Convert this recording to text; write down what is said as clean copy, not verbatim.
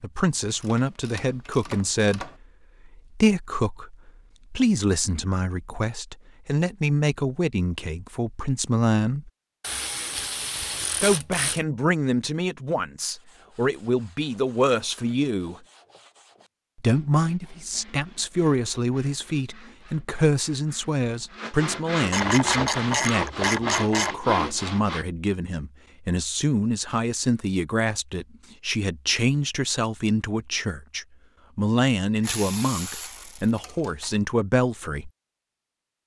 The princess went up to the head cook and said, "Dear cook, please listen to my request and let me make a wedding cake for Prince Milan." "Go back and bring them to me at once, or it will be the worse for you." "Don't mind if he stamps furiously with his feet and curses and swears." Prince Milan loosened from his neck the little gold cross his mother had given him, and as soon as Hyacinthia grasped it, she had changed herself into a church, Milan into a monk, and the horse into a belfry.